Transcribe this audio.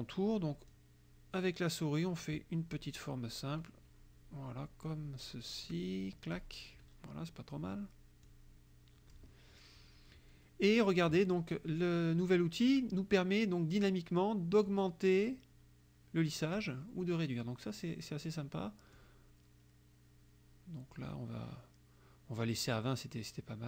Tour. Donc avec la souris on fait une petite forme simple, voilà, comme ceci, clac, voilà, c'est pas trop mal. Et regardez, donc le nouvel outil nous permet donc dynamiquement d'augmenter le lissage ou de réduire, donc ça c'est assez sympa. Donc là on va laisser à 20, c'était pas mal.